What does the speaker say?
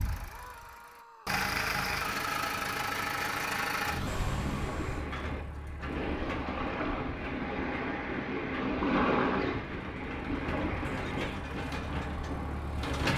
(no speech)